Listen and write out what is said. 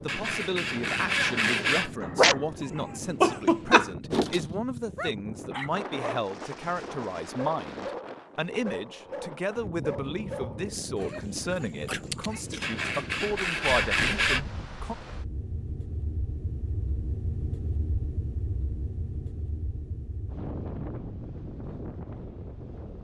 The possibility of action with reference to what is not sensibly present is one of the things that might be held to characterize mind. An image, together with a belief of this sort concerning it, constitutes, according to our definition,